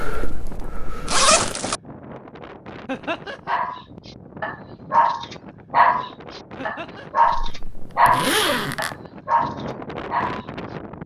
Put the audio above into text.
(no speech)